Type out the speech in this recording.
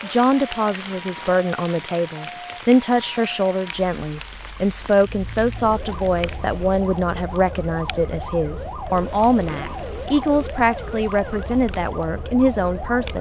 John deposited his burden on the table, then touched her shoulder gently, and spoke in so soft a voice that one would not have recognized it as his. Almanac. Eagles practically represented that work in his own person.